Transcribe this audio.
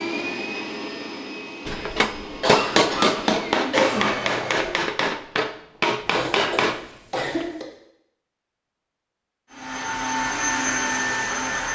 (no speech)